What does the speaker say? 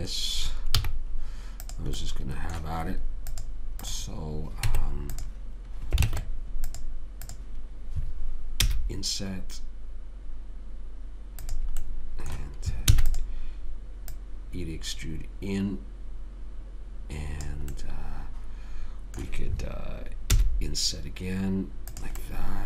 this. I was just gonna have at it. So inset and heat extrude in, and we could inset again like that.